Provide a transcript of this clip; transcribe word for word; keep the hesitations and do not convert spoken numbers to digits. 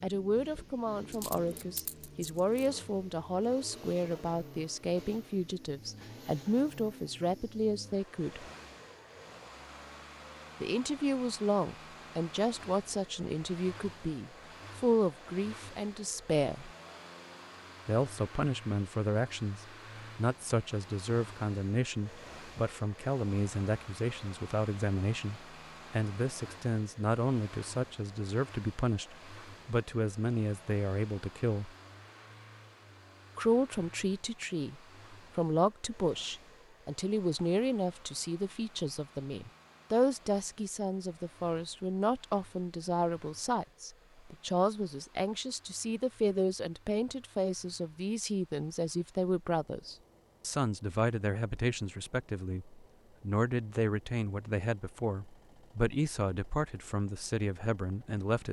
At a word of command from Oricus, his warriors formed a hollow square about the escaping fugitives and moved off as rapidly as they could. The interview was long, and just what such an interview could be, full of grief and despair. They also punished men for their actions, not such as deserve condemnation, but from calumnies and accusations without examination. And this extends not only to such as deserve to be punished, but to as many as they are able to kill. Crawled from tree to tree, from log to bush, until he was near enough to see the features of the men. Those dusky sons of the forest were not often desirable sights, but Charles was as anxious to see the feathers and painted faces of these heathens as if they were brothers. Sons divided their habitations respectively, nor did they retain what they had before. But Esau departed from the city of Hebron and left it